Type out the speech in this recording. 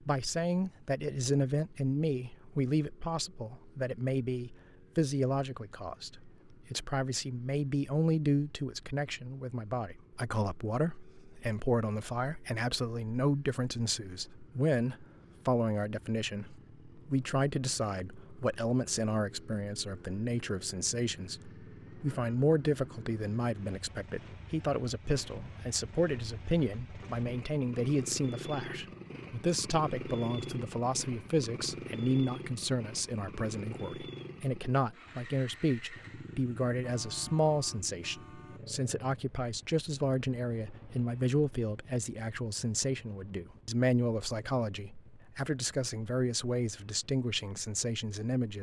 By saying that it is an event in me, we leave it possible that it may be physiologically caused. Its privacy may be only due to its connection with my body. I call up water and pour it on the fire, and absolutely no difference ensues. When, following our definition, we try to decide what elements in our experience are of the nature of sensations, we find more difficulty than might have been expected. He thought it was a pistol and supported his opinion by maintaining that he had seen the flash. But this topic belongs to the philosophy of physics and need not concern us in our present inquiry. And it cannot, like inner speech, be regarded as a small sensation, since it occupies just as large an area in my visual field as the actual sensation would do. His Manual of Psychology, after discussing various ways of distinguishing sensations and images,